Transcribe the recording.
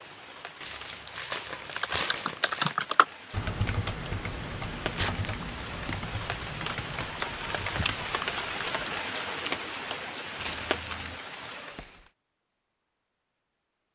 (no speech)